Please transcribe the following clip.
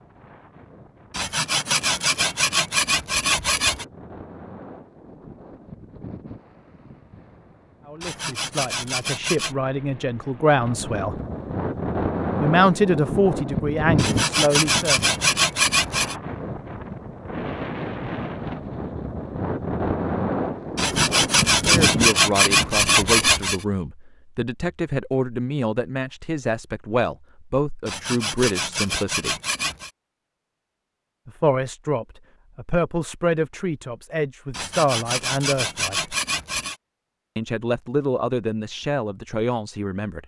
Our lift is slightly like a ship riding a gentle groundswell. We're mounted at a 40-degree angle, slowly turning. There's meals Roddy across the waist of the room. The detective had ordered a meal that matched his aspect well, both of true British simplicity. The forest dropped, a purple spread of treetops edged with starlight and earthlight. Had left little other than the shell of the Troyens he remembered.